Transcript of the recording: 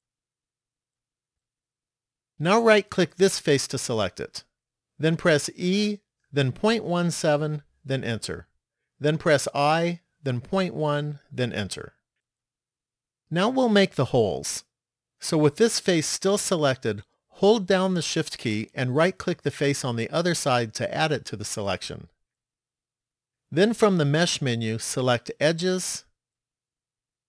Now right-click this face to select it. Then press E, then 0.17, then enter. Then press I, then 0.1, then enter. Now we'll make the holes. So with this face still selected, hold down the Shift key and right-click the face on the other side to add it to the selection. Then from the Mesh menu, select Edges,